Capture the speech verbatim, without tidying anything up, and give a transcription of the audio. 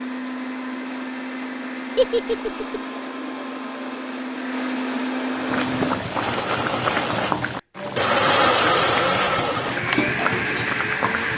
(no speech)